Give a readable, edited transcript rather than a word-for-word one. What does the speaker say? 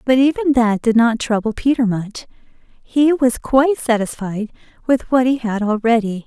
But even that did not trouble Peter much. He was quite satisfied with what he had already.